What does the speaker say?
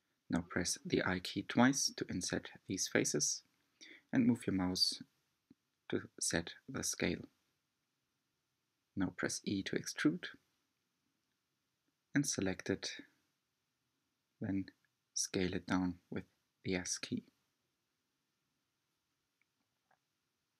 Now press the I key twice to insert these faces and move your mouse to set the scale. Now press E to extrude and select it, then scale it down with the S key.